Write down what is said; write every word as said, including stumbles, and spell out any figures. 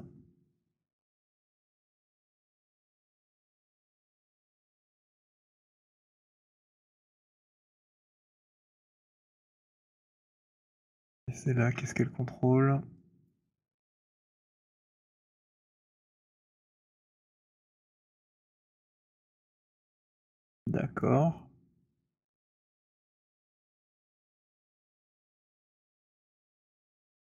Et c'est là, qu'est-ce qu'elle contrôle? D'accord.